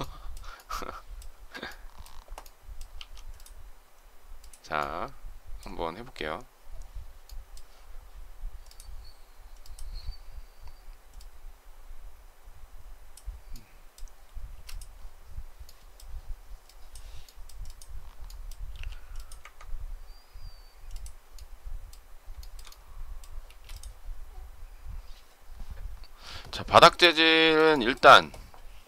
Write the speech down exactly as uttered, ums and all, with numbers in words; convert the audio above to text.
자, 한번 해볼게요. 자, 바닥 재질은 일단